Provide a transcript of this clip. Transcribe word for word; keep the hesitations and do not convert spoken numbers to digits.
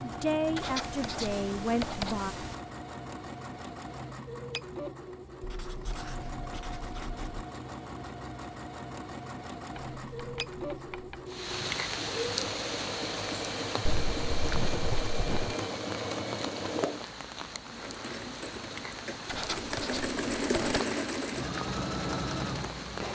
Day after day went by.